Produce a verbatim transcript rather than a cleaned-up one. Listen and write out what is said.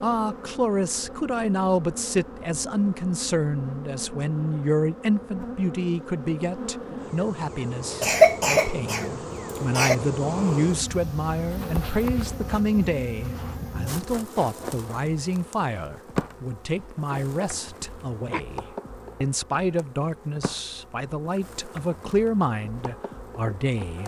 Ah, Chloris, could I now but sit as unconcerned as when your infant beauty could beget no happiness or pain. When I the dawn used to admire and praise the coming day, I little thought the rising fire would take my rest away. In spite of darkness, by the light of a clear mind, our day